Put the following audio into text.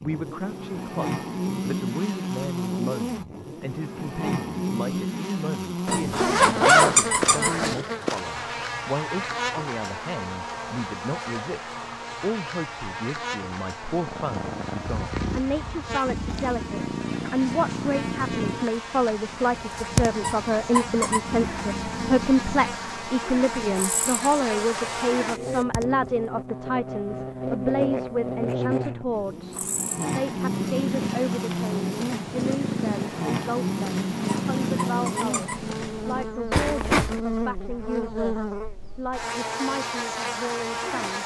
We were crouching quietly, but the wounded man was moaning, and his companions might at any moment hear him while if, on the other hand, we did not resist, all hopes of rescuing my poor father would be gone. A nature's balance is delicate, and what great happiness may follow the slightest disturbance of her infinitely sensitive, her complex equilibrium. The hollow was the cave of some Aladdin of the Titans, ablaze with enchanted hordes. Fate hath gazed over the cave, deluged them, engulfed them, 100 Valhallas, like the warriors of the battling universe, like the smitings of roaring suns.